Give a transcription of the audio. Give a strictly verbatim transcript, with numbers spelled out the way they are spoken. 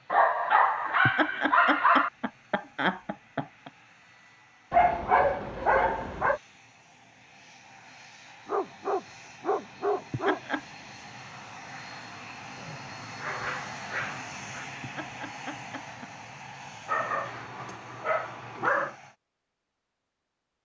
(no speech)